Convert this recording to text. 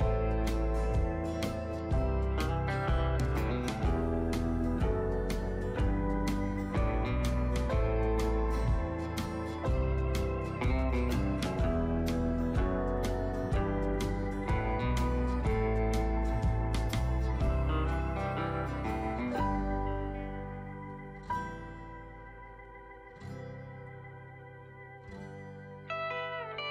(no speech)